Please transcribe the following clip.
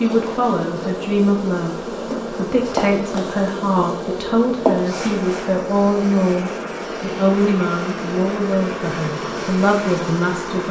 She would follow her dream of love, the dictates of her heart that told her he was her all in all, the only man in all the world for her. Her love was the master